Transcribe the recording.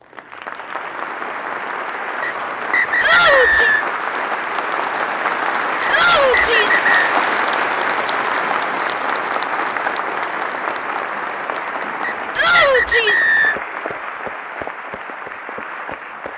jeez!